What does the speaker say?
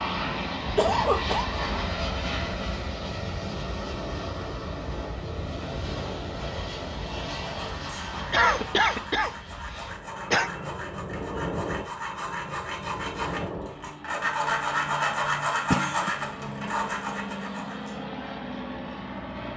(no speech)